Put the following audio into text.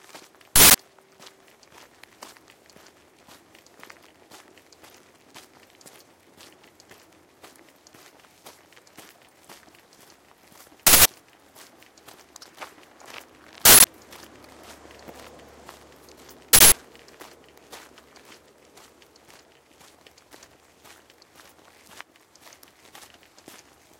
(no speech)